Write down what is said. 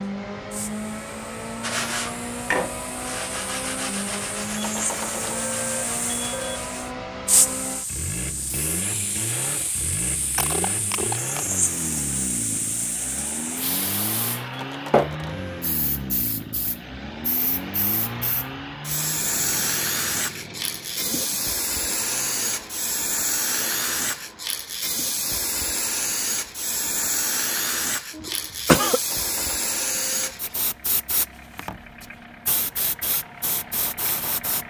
(no speech)